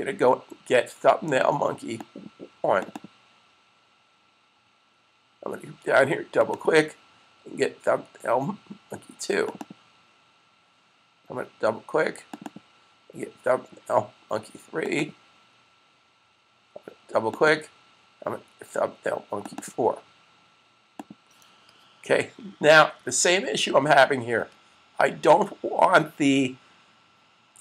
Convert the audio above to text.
Gonna go get thumbnail monkey 1. I'm gonna go down here, double click, and get thumbnail monkey 2. I'm gonna double click and get thumbnail monkey 3. I'm gonna double click, I'm gonna get thumbnail monkey 4. Okay, now the same issue I'm having here. I don't want the